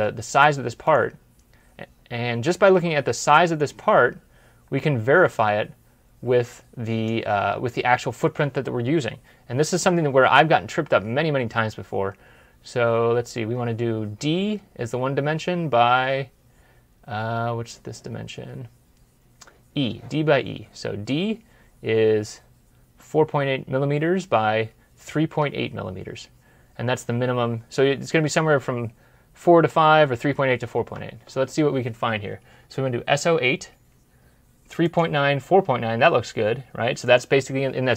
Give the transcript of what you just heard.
the size of this part. And just by looking at the size of this part, we can verify it with the actual footprint that we're using. And this is something where I've gotten tripped up many, many times before. So let's see, we want to do D is the one dimension by, what's this dimension? E, D by E. So D is 4.8 millimeters by 3.8 millimeters. And that's the minimum. So it's going to be somewhere from 4 to 5 or 3.8 to 4.8. So let's see what we can find here. So we're going to do SO8, 3.9, 4.9. That looks good, right? So that's basically in that